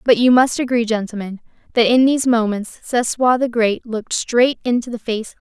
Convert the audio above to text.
But you must agree, gentlemen, that in these moments Sesoi the Great looked straight into the face